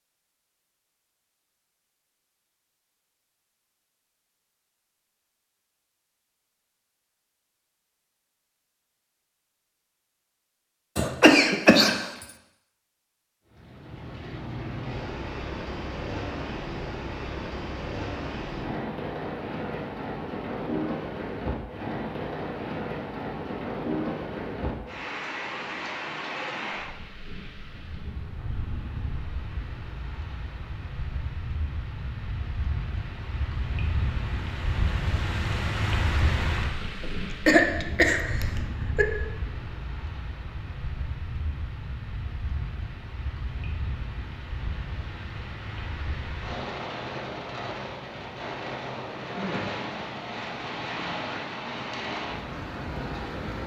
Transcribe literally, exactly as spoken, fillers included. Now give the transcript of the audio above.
(no speech)